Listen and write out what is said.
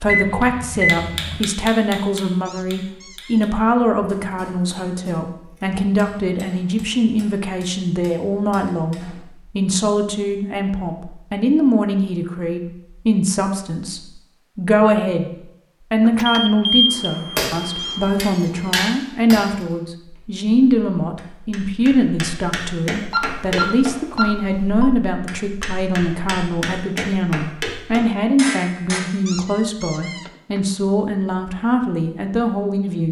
though the quack set up his tabernacles of mummery in a parlour of the Cardinal's Hotel, and conducted an Egyptian invocation there all night long, in solitude and pomp. And in the morning he decreed, in substance, "Go ahead." And the Cardinal did so, both on the trial and afterwards. Jeanne de Lamotte impudently stuck to it that at least the Queen had known about the trick played on the Cardinal at the Trianon, and had in fact been hidden close by, and saw and laughed heartily at the whole interview.